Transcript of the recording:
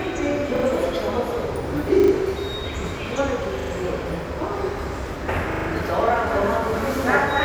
(no speech)